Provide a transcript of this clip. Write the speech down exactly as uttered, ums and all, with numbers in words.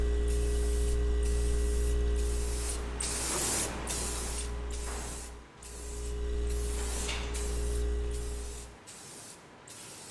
(no speech)